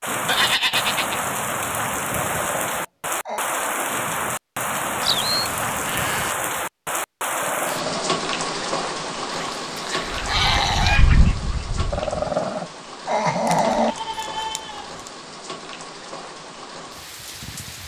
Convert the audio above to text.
(no speech)